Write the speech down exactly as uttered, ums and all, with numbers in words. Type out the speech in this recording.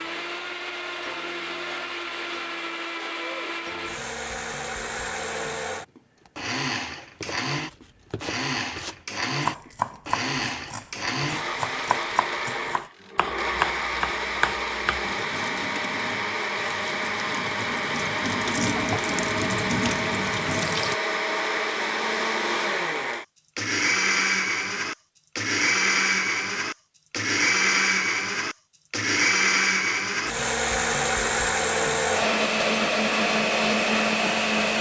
(no speech)